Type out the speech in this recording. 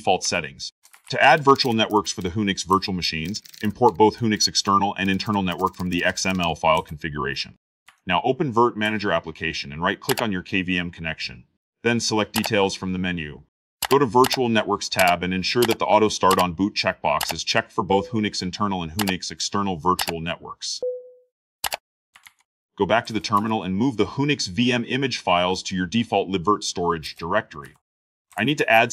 default settings. To add virtual networks for the Whonix virtual machines, import both Whonix external and internal network from the XML file configuration. Now open Virt Manager application and right-click on your KVM connection. Then select Details from the menu. Go to Virtual Networks tab and ensure that the Auto Start on Boot checkbox is checked for both Whonix internal and Whonix external virtual networks. Go back to the terminal and move the Whonix VM image files to your default libvirt storage directory. I need to add